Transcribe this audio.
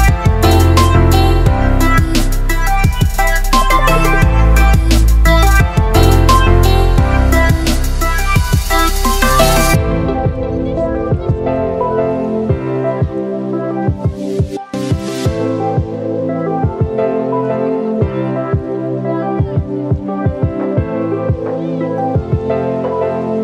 (no speech)